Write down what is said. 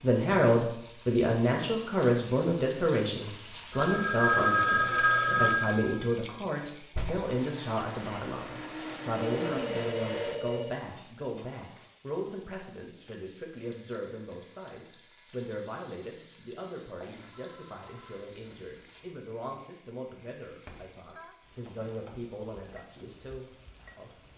Then Harold, with the unnatural courage born of desperation, flung himself on the stairs, and climbing into the cart, fell in the straw at the bottom of it. Suddenly enough, go back. Rules and precedents should be strictly observed on both sides. When they are violated, the other party is justified in feeling injured. It was a wrong system altogether, I thought. This going of people when I got used to.